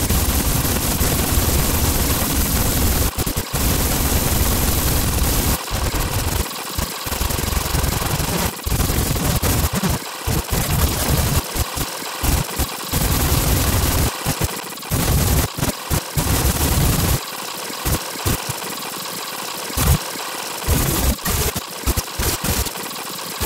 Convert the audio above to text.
(no speech)